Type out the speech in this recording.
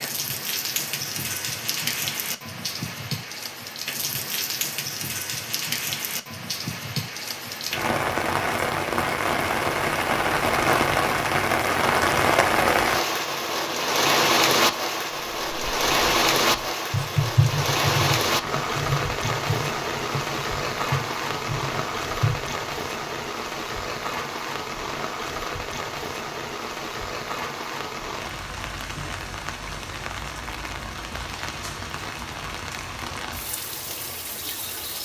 (no speech)